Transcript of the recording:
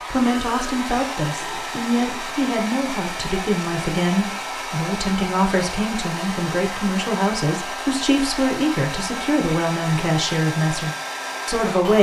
Clement Austin felt this, and yet he had no heart to begin life again. No tempting offers came to him from great commercial houses, whose chiefs were eager to secure the well-known cashier of Messer. Sort of a way